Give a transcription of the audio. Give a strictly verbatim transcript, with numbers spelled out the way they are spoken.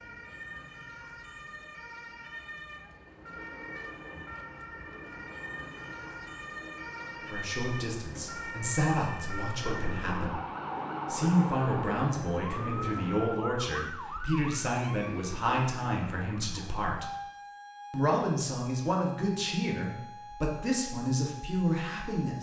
For a short distance and sat up to watch what could happen. Seeing Farmer Brown's boy coming through the old orchard, Peter decided that it was high time for him to depart. Robin's song is one of good cheer, but this one is of pure happiness.